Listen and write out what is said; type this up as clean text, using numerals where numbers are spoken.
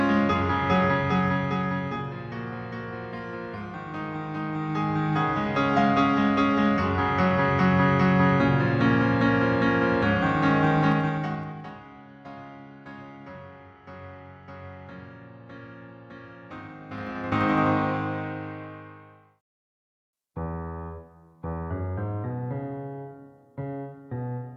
(no speech)